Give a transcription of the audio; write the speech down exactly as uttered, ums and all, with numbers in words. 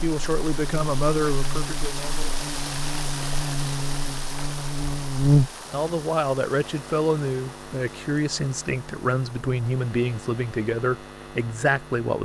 He will shortly become a mother of a perfectly normal. All the while, that wretched fellow knew, by a curious instinct that runs between human beings living together, exactly what was